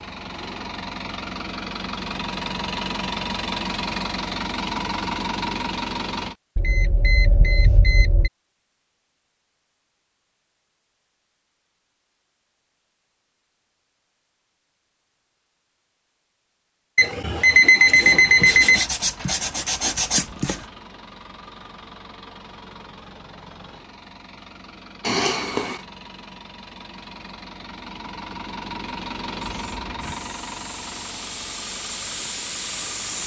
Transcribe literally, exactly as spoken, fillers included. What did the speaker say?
(no speech)